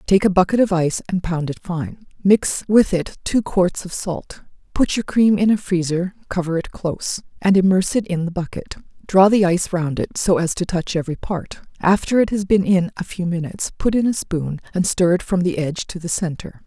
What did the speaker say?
Take a bucket of ice and pound it fine. Mix with it 2 quarts of salt. Put your cream in a freezer, cover it close, and immerse it in the bucket. Draw the ice round it so as to touch every part. After it has been in a few minutes, put in a spoon and stir it from the edge to the center.